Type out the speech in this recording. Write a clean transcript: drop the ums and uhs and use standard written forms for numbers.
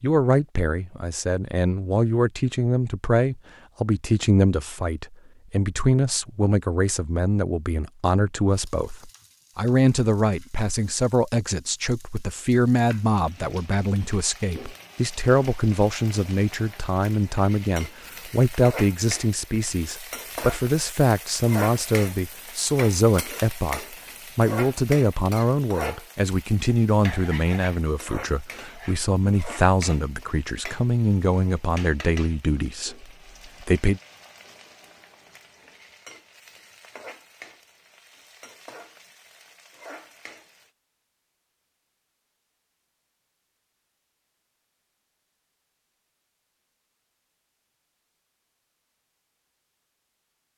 "You are right, Perry," I said, "and while you are teaching them to pray, I'll be teaching them to fight. And between us, we'll make a race of men that will be an honor to us both." I ran to the right, passing several exits choked with the fear-mad mob that were battling to escape. These terrible convulsions of nature, time and time again, wiped out the existing species. But for this fact, some monster of the Saurozoic epoch might rule today upon our own world. As we continued on through the main avenue of Phutra, we saw many thousand of the creatures coming and going upon their daily duties. They paid